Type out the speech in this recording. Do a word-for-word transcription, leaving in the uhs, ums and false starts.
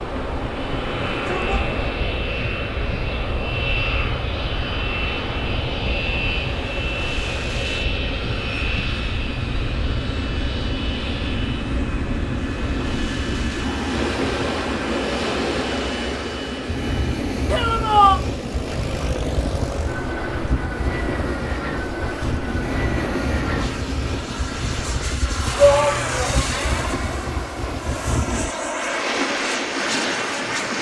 (no speech)